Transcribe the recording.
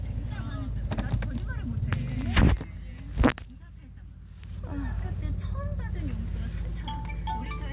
(no speech)